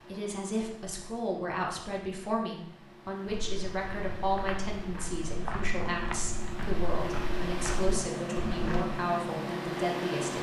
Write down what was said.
It is as if a scroll were outspread before me, on which is a record of all my tendencies and crucial acts. The world, an explosive which would be more powerful than the deadliest